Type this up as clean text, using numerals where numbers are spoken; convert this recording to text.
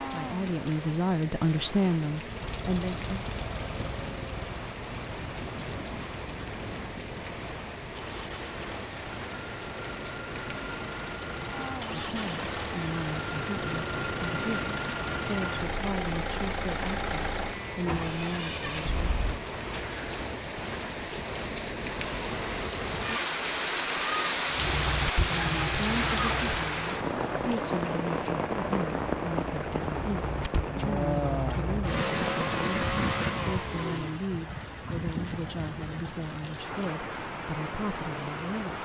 I ardently desired to understand them, and make them. Besides, my enthusiasm stopped here. It was replied in cheerful accents, and the old man was wakeful. Speaking of the appearance of the fugitives, he assumed a more cheerful humor, and they sat down to eat. Truly, to read of such persons, fearful indeed were those which I had before understood, but I profitably read.